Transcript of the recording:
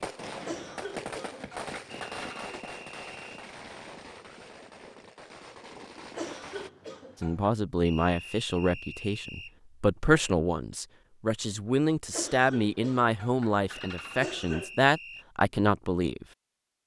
And possibly my official reputation, but personal ones, wretches willing to stab me in my home life and affections, that I cannot believe.